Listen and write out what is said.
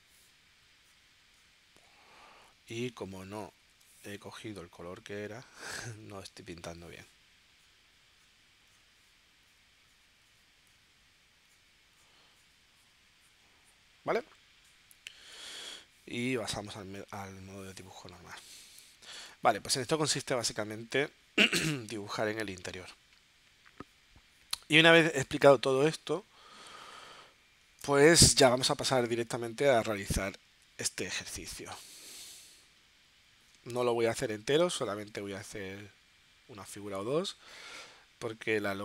Y como no he cogido el color que era, no estoy pintando bien. ¿Vale? Y pasamos al modo de dibujo normal. Vale, pues en esto consiste básicamente dibujar en el interior. Y una vez explicado todo esto, pues ya vamos a pasar directamente a realizar este ejercicio. No lo voy a hacer entero, solamente voy a hacer una figura o dos, porque la